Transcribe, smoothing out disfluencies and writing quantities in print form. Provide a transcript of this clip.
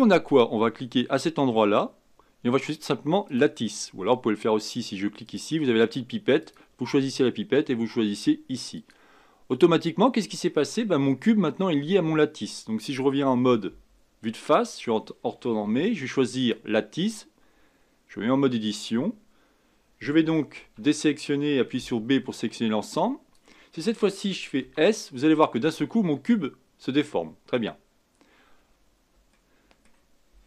On a quoi? On va cliquer à cet endroit-là et on va choisir simplement lattice. Ou alors vous pouvez le faire aussi si je clique ici. Vous avez la petite pipette, vous choisissez la pipette et vous choisissez ici. Automatiquement, qu'est-ce qui s'est passé? Mon cube maintenant est lié à mon lattice. Donc si je reviens en mode vue de face, je suis orthonormé, je vais choisir lattice, je mets en mode édition. Je vais donc désélectionner, appuyer sur B pour sélectionner l'ensemble. Si cette fois-ci je fais S, vous allez voir que d'un seul coup mon cube se déforme. Très bien.